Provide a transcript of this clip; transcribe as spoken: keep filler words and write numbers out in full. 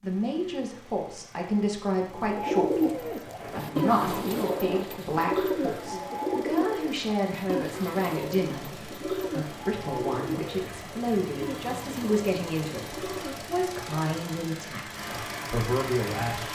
The Major's horse I can describe quite shortly. A nasty, big, black horse. The girl who shared Herbert's meringue at dinner. A brittle one which exploded just as he was getting into it. Was kind and tactful. Proverbial ass.